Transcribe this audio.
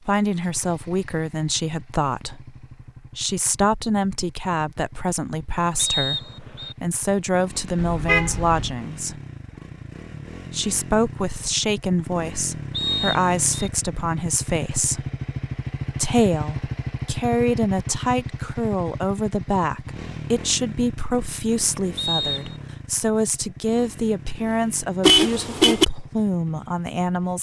finding herself weaker than she had thought. She stopped an empty cab that presently passed her, and so drove to the Milvains' lodgings. She spoke with shaken voice, her eyes fixed upon his face. Tail, carried in a tight curl over the back, it should be profusely feathered, so as to give the appearance of a beautiful plume on the animal's